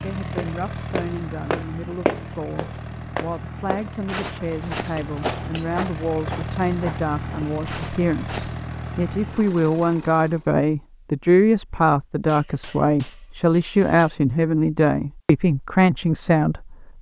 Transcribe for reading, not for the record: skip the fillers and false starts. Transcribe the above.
There had been rough stoning done in the middle of the floor, while the flags under the chairs and tables and round the walls retained their dark, unwashed appearance. Yet if we will one guide obey, the dreariest path, the darkest way, shall issue out in heavenly day. Creeping, cranching sound,